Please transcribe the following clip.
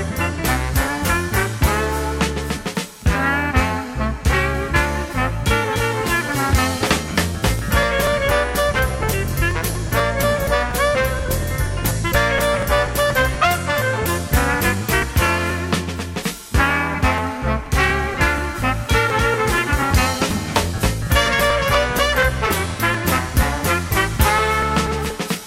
(no speech)